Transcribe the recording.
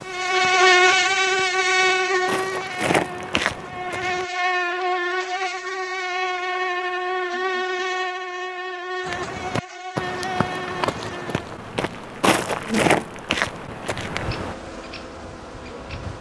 (no speech)